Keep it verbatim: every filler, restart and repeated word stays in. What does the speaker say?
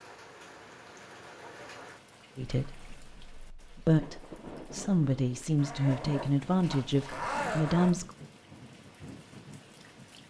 But somebody seems to have taken advantage of Madame's...